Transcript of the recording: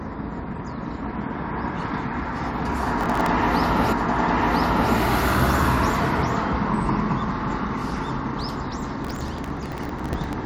(no speech)